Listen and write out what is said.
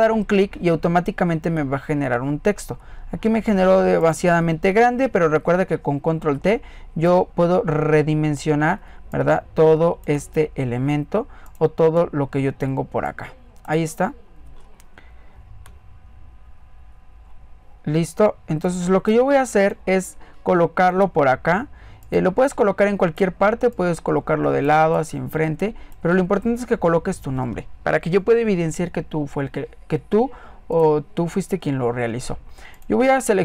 dar un clic y automáticamente me va a generar un texto. Aquí me generó demasiadamente grande, pero recuerda que con control T yo puedo redimensionar, ¿verdad?, todo este elemento o todo lo que yo tengo por acá. Ahí está. Listo. Entonces lo que yo voy a hacer es colocarlo por acá. Lo puedes colocar en cualquier parte, puedes colocarlo de lado, hacia enfrente, pero lo importante es que coloques tu nombre, para que yo pueda evidenciar que tú fuiste quien lo realizó. Yo voy a seleccionar